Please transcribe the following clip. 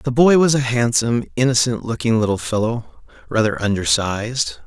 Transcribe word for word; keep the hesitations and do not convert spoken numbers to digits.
The boy was a handsome, innocent-looking little fellow, rather undersized,